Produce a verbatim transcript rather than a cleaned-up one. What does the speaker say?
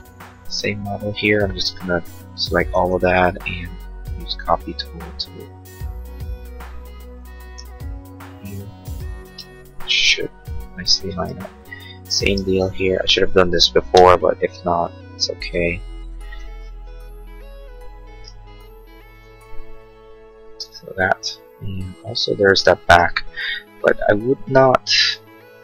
Same model here. I'm just gonna select all of that and use copy tool to here. Should nicely line up. Same deal here. I should have done this before, but if not, it's okay. So that, and also there's that back, but I would not